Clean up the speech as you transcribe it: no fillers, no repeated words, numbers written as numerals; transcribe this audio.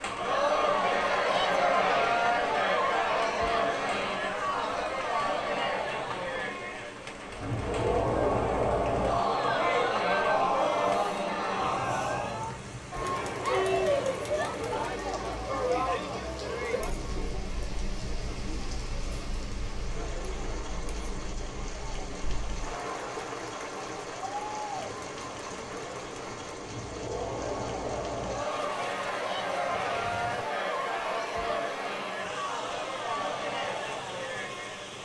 (no speech)